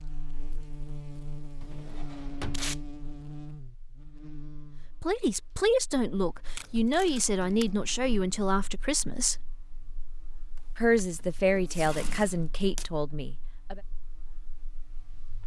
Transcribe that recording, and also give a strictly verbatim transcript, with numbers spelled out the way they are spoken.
Please, please don't look. You know you said I need not show you until after Christmas. Hers is the fairy tale that Cousin Kate told me.